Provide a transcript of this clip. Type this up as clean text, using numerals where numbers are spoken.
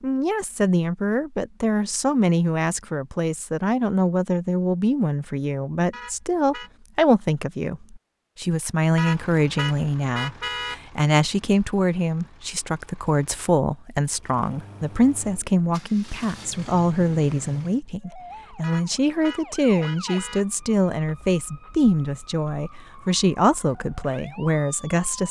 Yes, said the emperor, but there are so many who ask for a place that I don't know whether there will be one for you, but still, I will think of you. She was smiling encouragingly now, and as she came toward him, she struck the chords full and strong. The princess came walking past with all her ladies in waiting, and when she heard the tune, she stood still and her face beamed with joy, for she also could play, whereas Augustus